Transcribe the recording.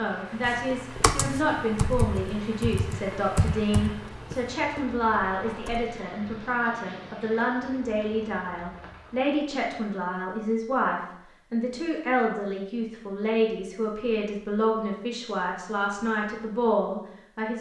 That is, you have not been formally introduced, said Dr. Dean. Sir Chetwynd Lyle is the editor and proprietor of the London Daily Dial. Lady Chetwynd Lyle is his wife, and the two elderly, youthful ladies who appeared as Bologna fishwives last night at the ball are his